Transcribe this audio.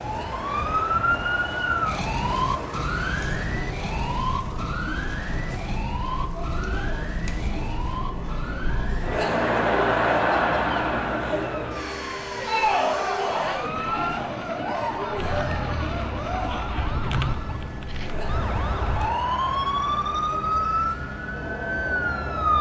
(no speech)